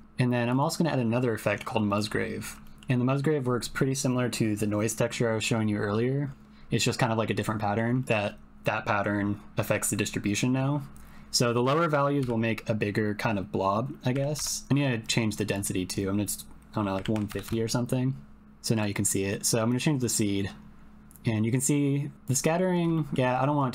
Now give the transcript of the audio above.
And then I'm also going to add another effect called Musgrave. And the Musgrave works pretty similar to the noise texture I was showing you earlier. It's just kind of like a different pattern that pattern affects the distribution now. So the lower values will make a bigger kind of blob, I guess. I need to change the density too. I'm just, I don't know, like 150 or something. So now you can see it. So I'm going to change the seed. And you can see the scattering, yeah, I don't want